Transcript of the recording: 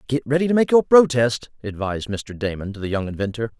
"Get ready to make your protest," advised Mr. Damon to the young inventor.